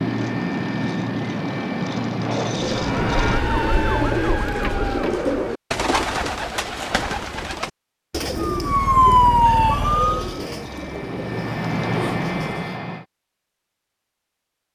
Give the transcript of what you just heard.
(no speech)